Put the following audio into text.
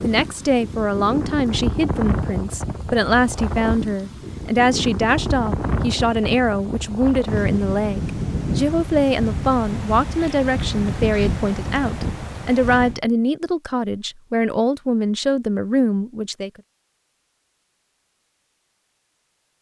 The next day, for a long time, she hid from the prince, but at last he found her, and as she dashed off, he shot an arrow which wounded her in the leg. Giroflée and the fawn walked in the direction the fairy had pointed out, and arrived at a neat little cottage where an old woman showed them a room which they could